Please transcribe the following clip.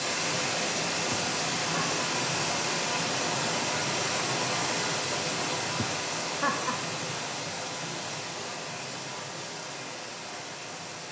(no speech)